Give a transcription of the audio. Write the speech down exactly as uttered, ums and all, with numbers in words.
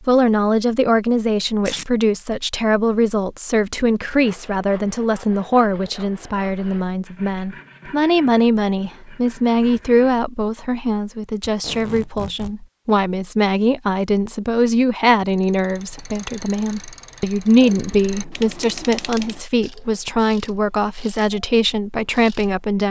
fuller knowledge of the organization which produced such terrible results served to increase rather than to lessen the horror which it inspired in the minds of men. Money, money, money. Miss Maggie threw out both her hands with a gesture of repulsion. Why, Miss Maggie, I didn't suppose you had any nerves, bantered the man. You needn't be. Mister Smith, on his feet, was trying to work off his agitation by tramping up and down